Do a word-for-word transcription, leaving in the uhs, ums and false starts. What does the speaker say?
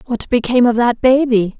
What became of that baby?